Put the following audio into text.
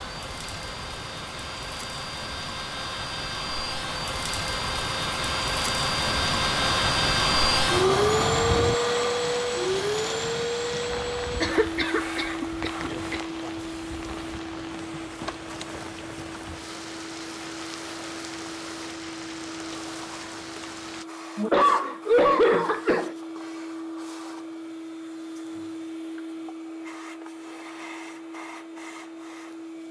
(no speech)